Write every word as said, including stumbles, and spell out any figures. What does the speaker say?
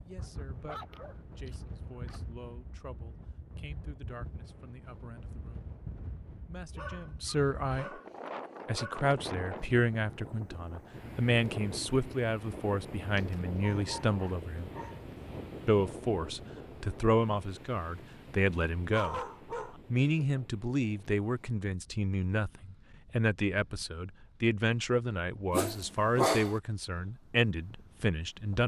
Yes, sir, but... Jason's voice, low, troubled, came through the darkness from the upper end of the room. Master Jim, sir, I... As he crouched there, peering after Quintana, a man came swiftly out of the forest behind him and nearly stumbled over him. Though of force, to throw him off his guard, they had let him go, meaning him to believe they were convinced he knew nothing, and that the episode, the adventure of the night, was, as far as they were concerned, ended, finished, and done.